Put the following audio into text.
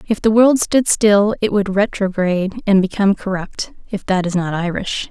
If the world stood still, it would retrograde and become corrupt, if that is not Irish.